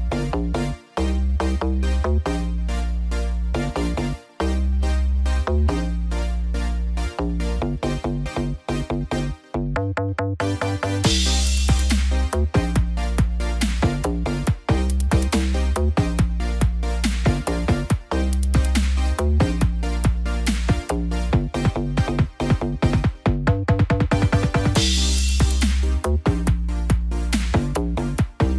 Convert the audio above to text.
(no speech)